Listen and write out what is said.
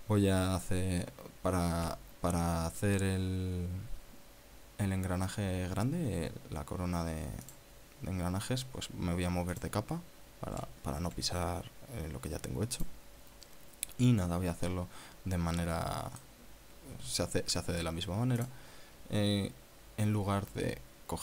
voy a hacer para hacer el engranaje grande, la corona de engranajes, pues me voy a mover de capa para no pisar lo que ya tengo hecho. Y nada, voy a hacerlo de manera, se hace de la misma manera. En lugar de